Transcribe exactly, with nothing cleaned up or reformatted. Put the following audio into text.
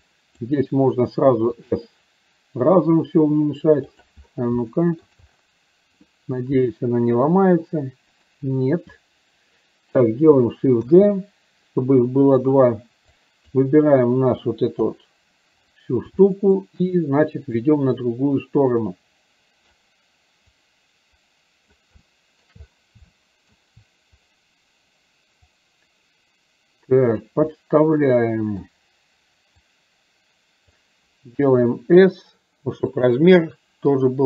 Здесь можно сразу S разом все уменьшать. А ну-ка. Надеюсь, она не ломается. Нет. Так, делаем Shift D, чтобы их было два. Выбираем наш вот эту вот всю штуку и, значит, ведем на другую сторону. Так, подставляем. Делаем S, чтобы размер тоже был